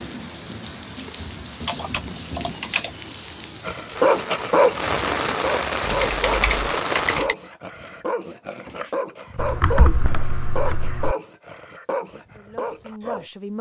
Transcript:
Loathsome rush of emotion.